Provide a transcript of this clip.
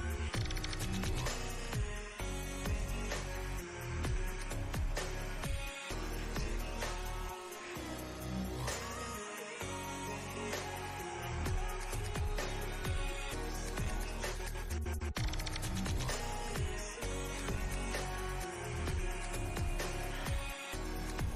(no speech)